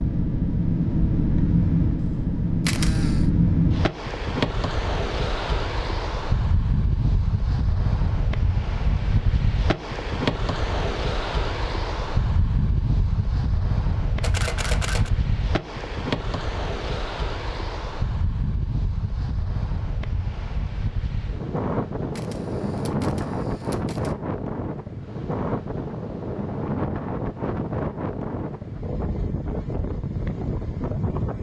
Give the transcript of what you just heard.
(no speech)